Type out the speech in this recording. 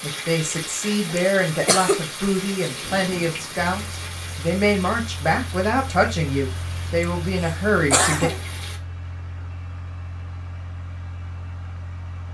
If they succeed there and get lots of booty and plenty of scouts, they may march back without touching you. They will be in a hurry to get